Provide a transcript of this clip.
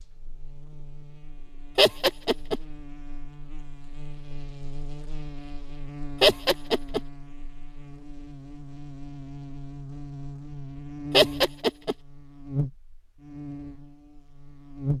(no speech)